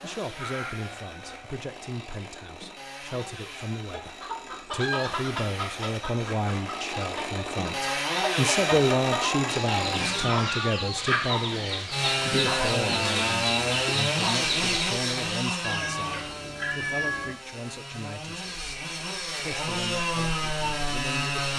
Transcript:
The shop was open in front, a projecting penthouse sheltered it from the weather. 2 or 3 bowls lay upon a wide shelf in front, and several large sheaves of owls tied together stood by the wall. The corner of one's fireside to a fellow creature on such a night as this, especially when